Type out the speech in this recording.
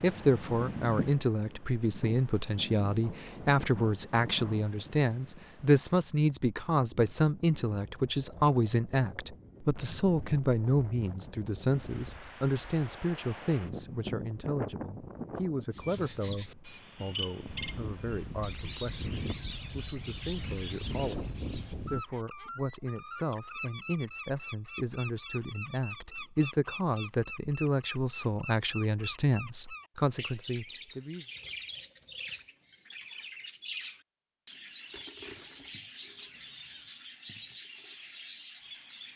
If therefore our intellect, previously in potentiality, afterwards actually understands, this must needs be caused by some intellect which is always in act. But the soul can by no means, through the senses, understand spiritual things which are intelligible. He was a clever fellow, although of a very odd complexion, which was the same color as Apollo. Therefore, what in itself and in its essence is understood in act, is the cause that the intellectual soul actually understands. Consequently, the reason...